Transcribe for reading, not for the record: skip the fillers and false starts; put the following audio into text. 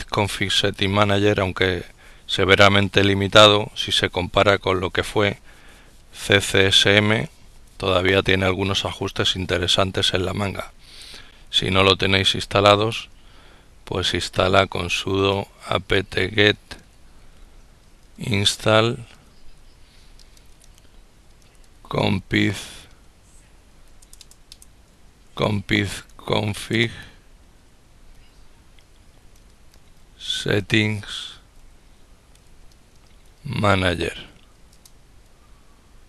Config Setting Manager, aunque severamente limitado si se compara con lo que fue CCSM, todavía tiene algunos ajustes interesantes en la manga. Si no lo tenéis instalados, pues instala con sudo apt-get install config settings manager.